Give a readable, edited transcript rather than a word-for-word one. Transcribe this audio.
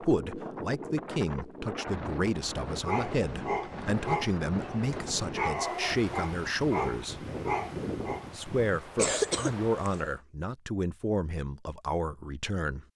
would, like the king, touch the greatest of us on the head, and touching them make such heads shake on their shoulders. Swear first on your honor not to inform him of our return.